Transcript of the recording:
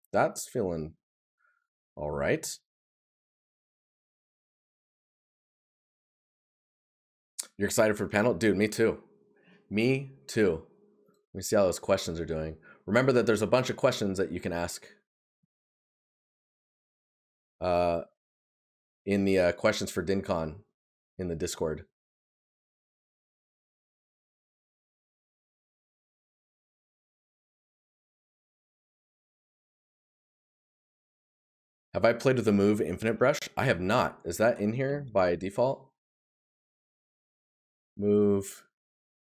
That's feeling all right. You're excited for the panel? Dude, me too. Me too. Let me see how those questions are doing. Remember that there's a bunch of questions that you can ask in the questions for DinCon in the Discord. Have I played with the Move Infinite Brush? I have not. Is that in here by default? Move